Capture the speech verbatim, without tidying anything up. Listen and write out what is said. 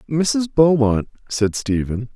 Missus Beaumont, said Stephen,